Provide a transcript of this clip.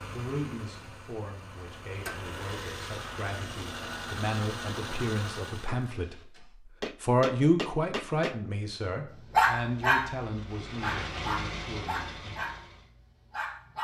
The rudeness form which gave to the work of such gravity the manner and appearance of a pamphlet. For you quite frightened me, sir, and your talent was needed to reassure me.